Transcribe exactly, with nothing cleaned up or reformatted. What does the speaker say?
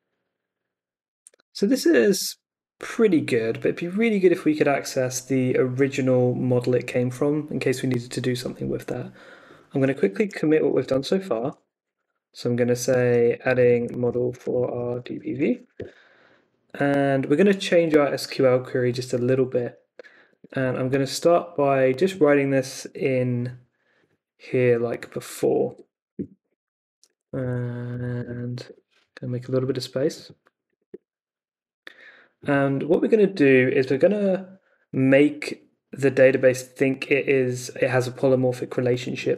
So this is pretty good, but it'd be really good if we could access the original model it came from in case we needed to do something with that. I'm going to quickly commit what we've done so far. So I'm going to say adding model for our D B V. And we're going to change our S Q L query just a little bit. And I'm going to start by just writing this in here like before. And going to make a little bit of space. And what we're going to do is we're going to make the database think it is it has a polymorphic relationship